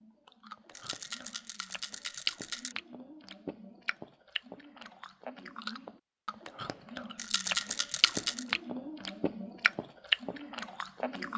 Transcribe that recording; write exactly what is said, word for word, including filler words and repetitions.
(no speech)